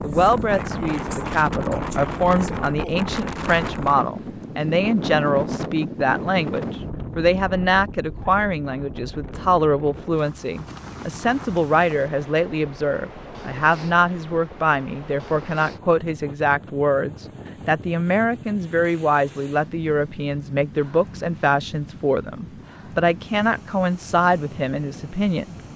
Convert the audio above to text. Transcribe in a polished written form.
The well-bred Swedes of the capital are formed on the ancient French model, and they in general speak that language, for they have a knack at acquiring languages with tolerable fluency. A sensible writer has lately observed, I have not his work by me, therefore cannot quote his exact words, that the Americans very wisely let the Europeans make their books and fashions for them. But I cannot coincide with him in this opinion.